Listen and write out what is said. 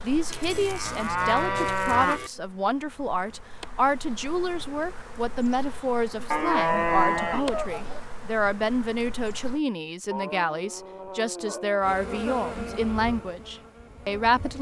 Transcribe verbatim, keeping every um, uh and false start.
These hideous and delicate products of wonderful art are to jewelers' work what the metaphors of slang are to poetry. There are Benvenuto Cellinis in the galleys, just as there are Villons in language. A rapidly